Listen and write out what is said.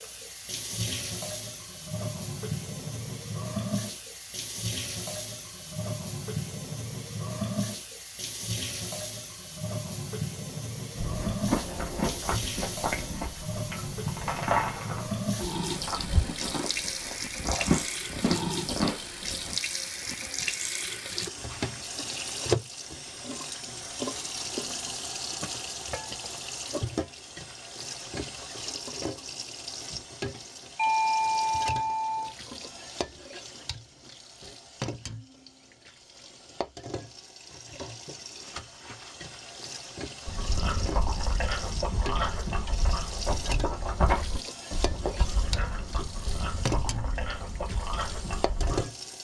(no speech)